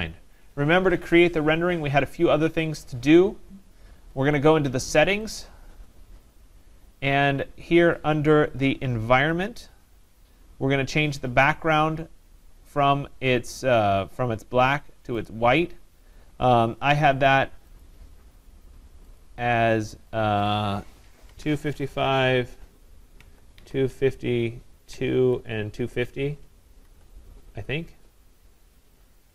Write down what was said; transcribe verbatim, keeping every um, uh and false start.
Remember, to create the rendering, we had a few other things to do. We're going to go into the settings, and here under the environment, we're going to change the background from its uh, from its black to its white. Um, I had that as uh, two fifty-five, two fifty-two, and two fifty, I think.